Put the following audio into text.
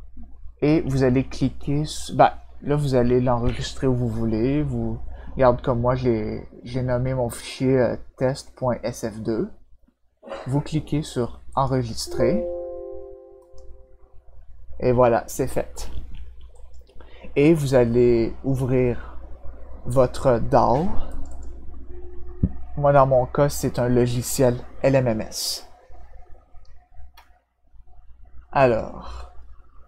Et vous allez cliquer, là vous allez l'enregistrer où vous voulez. Regarde comme moi j'ai nommé mon fichier test.sf2. Vous cliquez sur enregistrer. Et voilà, c'est fait. Et vous allez ouvrir votre DAW. Moi, dans mon cas, c'est un logiciel LMMS. Alors,